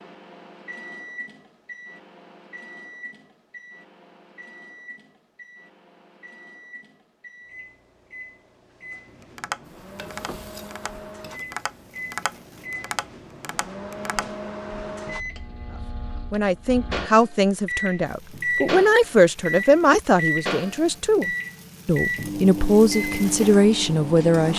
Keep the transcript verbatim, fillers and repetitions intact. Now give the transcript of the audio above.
When I think how things have turned out. When I first heard of him, I thought he was dangerous, too. So, in a pause of consideration of whether I